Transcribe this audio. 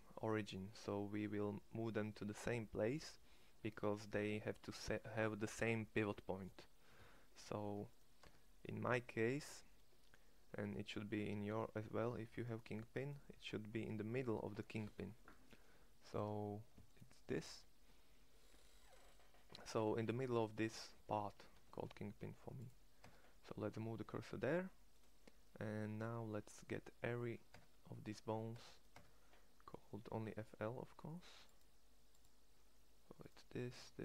origin, so we will move them to the same place because they have to have the same pivot point. So in my case, and it should be in your as well, if you have kingpin, it should be in the middle of the kingpin. So it's this. So in the middle of this part called kingpin for me. So let's move the cursor there, and now let's get every of these bones called only FL, of course. So it's this,